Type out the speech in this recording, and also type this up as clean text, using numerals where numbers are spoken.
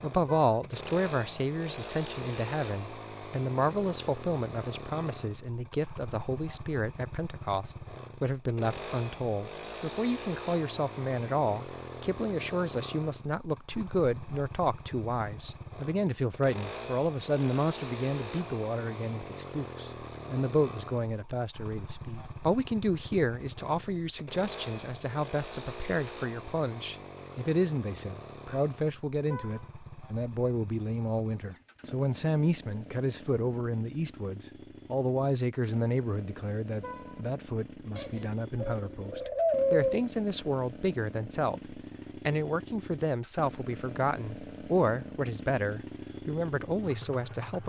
Above all, the story of our Savior's ascension into heaven, and the marvelous fulfillment of his promises in the gift of the Holy Spirit at Pentecost, would have been left untold. Before you can call yourself a man at all, Kipling assures us you must not look too good nor talk too wise. I began to feel frightened, for all of a sudden the monster began to beat the water again with its flukes, and the boat was going at a faster rate of speed. All we can do here is to offer you suggestions as to how best to prepare for your plunge. If it isn't, they said, Proudfish will get into it, and that boy will be lame all winter. So when Sam Eastman cut his foot over in the East Woods, all the wiseacres in the neighborhood declared that foot must be done up in Powder Post. There are things in this world bigger than self, and in working for them self will be forgotten, or, what is better, remembered only so as to help